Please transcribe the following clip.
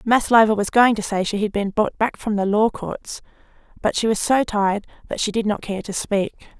Maslova was going to say she had been brought back from the law courts, but she was so tired that she did not care to speak.